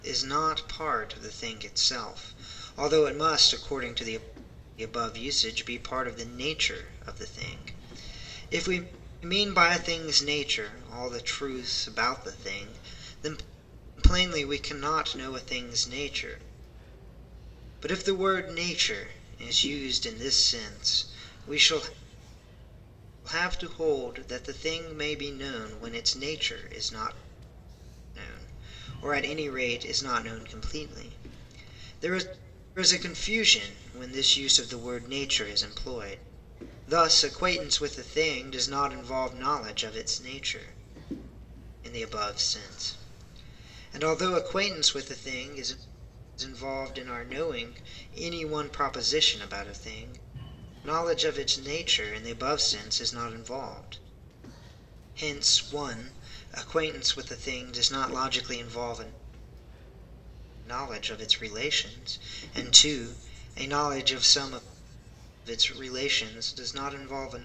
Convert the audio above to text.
is not part of the thing itself, although it must, according to the above usage, be part of the nature of the thing. If we mean by a thing's nature all the truths about the thing, then plainly we cannot know a thing's nature. But if the word nature is used in this sense, we shall have to hold that the thing may be known when its nature is not known, or at any rate is not known completely. There is a confusion when this use of the word nature is employed. Thus, acquaintance with a thing does not involve knowledge of its nature in the above sense. And although acquaintance with a thing is involved in our knowing any one proposition about a thing, knowledge of its nature in the above sense is not involved. Hence, 1. Acquaintance with a thing does not logically involve a knowledge of its relations, and 2. A knowledge of some of its relations does not involve a